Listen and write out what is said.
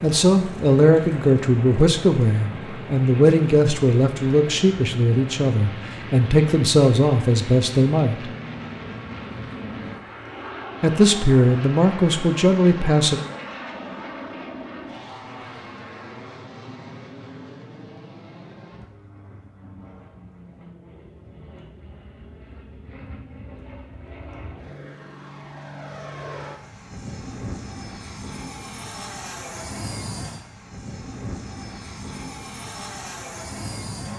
And so Alaric and Gertrude were whisked away, and the wedding guests were left to look sheepishly at each other and take themselves off as best they might. At this period, the Marquis will generally pass it.